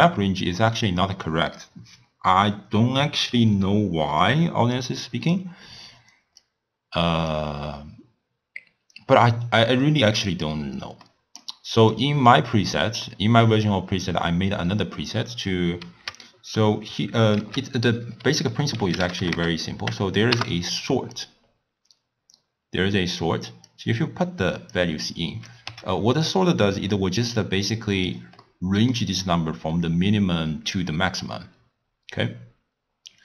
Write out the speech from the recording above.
range is actually not correct. I don't actually know why, honestly speaking. But I really actually don't know. So in my preset, in my version of preset, I made another preset to. So the basic principle is actually very simple. So there is a sort. There is a sort. So if you put the values in, what the sort does, it will just basically range this number from the minimum to the maximum. Okay.